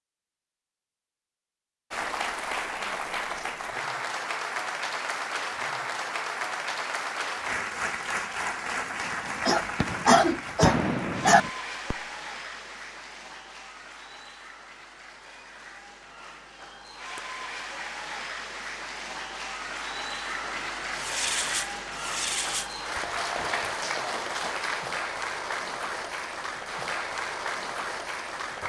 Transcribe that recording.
(no speech)